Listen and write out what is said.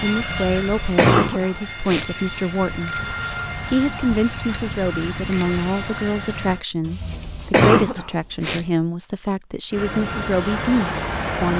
In this way Lopez had carried his point with Mr. Wharton. He had convinced Mrs. Roby that among all the girl's attractions, the greatest attraction for him was the fact that she was Mrs. Roby's niece, born